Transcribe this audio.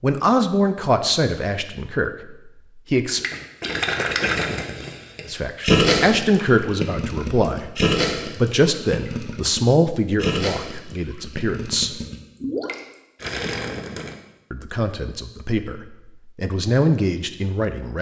When Osborne caught sight of Ashton-Kirk, he Ashton-Kirk was about to reply, but just then the small figure of Locke made its appearance. The contents of the paper, and was now engaged in writing